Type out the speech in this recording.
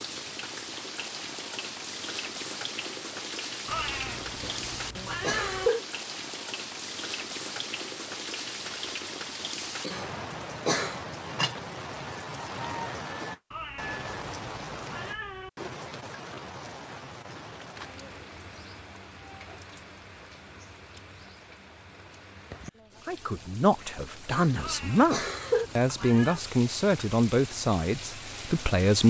I could not have done as much. As being thus concerted on both sides, the players